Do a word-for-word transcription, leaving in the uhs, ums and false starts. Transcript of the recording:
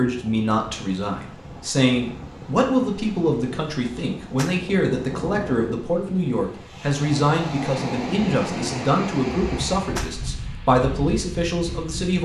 urged me not to resign, saying, "What will the people of the country think when they hear that the collector of the Port of New York has resigned because of an injustice done to a group of suffragists by the police officials of the city of